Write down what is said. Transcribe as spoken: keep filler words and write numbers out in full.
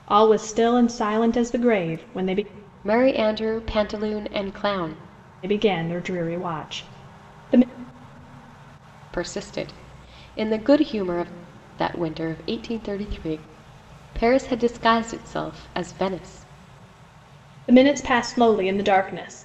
All was still and silent as the grave when they be Merry Andrew, Pantaloon, and Clown they began their dreary watch. The persisted. In the good humor of that winter of eighteen thirty-three, Paris had disguised itself as Venice. The minutes passed slowly in the darkness.